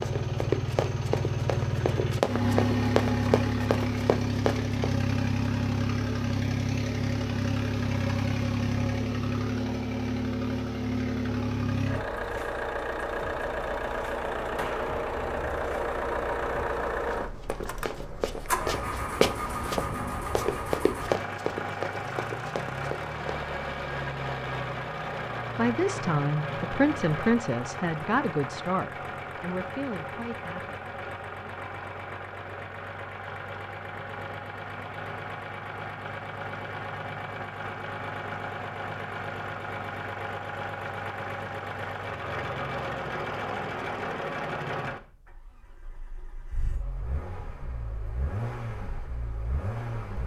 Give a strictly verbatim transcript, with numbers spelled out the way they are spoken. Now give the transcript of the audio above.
By this time, the prince and princess had got a good start and were feeling quite happy.